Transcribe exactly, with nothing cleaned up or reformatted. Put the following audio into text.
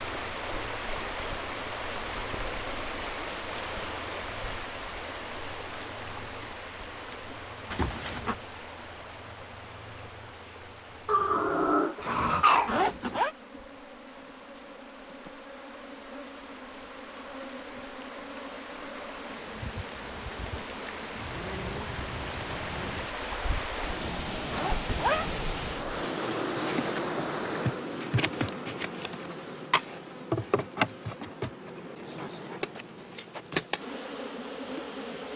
(no speech)